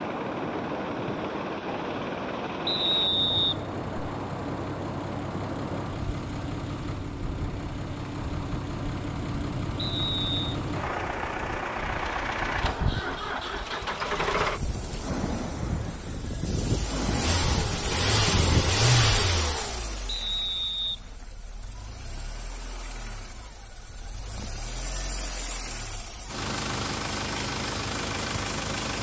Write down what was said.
(no speech)